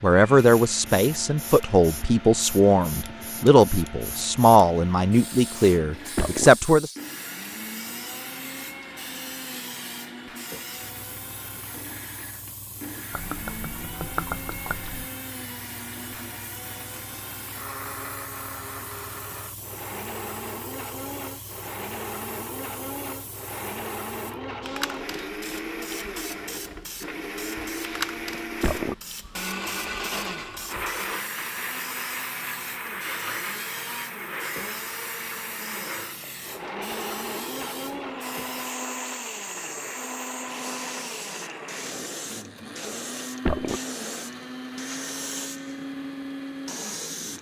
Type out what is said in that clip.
Wherever there was space and foothold, people swarmed. Little people, small and minutely clear, except where the...